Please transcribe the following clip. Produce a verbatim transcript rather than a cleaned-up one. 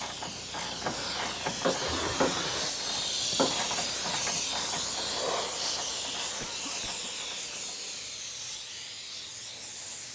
(no speech)